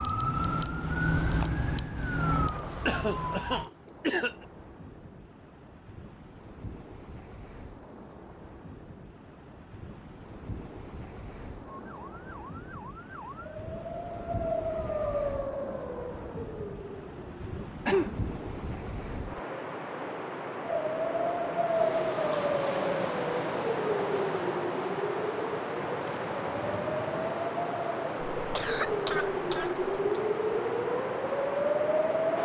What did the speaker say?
(no speech)